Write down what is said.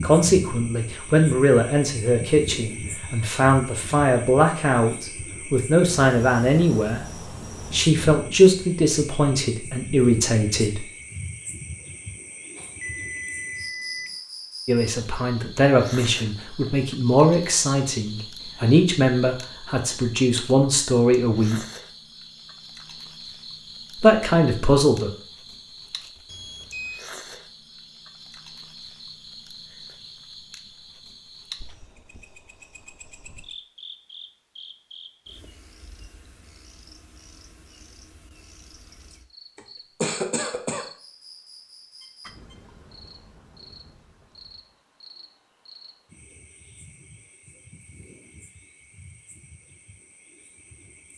Consequently, when Marilla entered her kitchen and found the fire black out, with no sign of Anne anywhere, she felt justly disappointed and irritated. Gillis opined that their admission would make it more exciting, and each member had to produce one story a week. That kind of puzzled them.